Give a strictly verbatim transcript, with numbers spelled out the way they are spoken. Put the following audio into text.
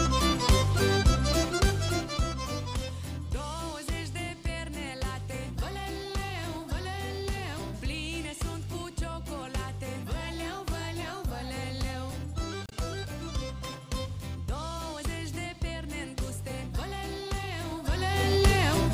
(no speech)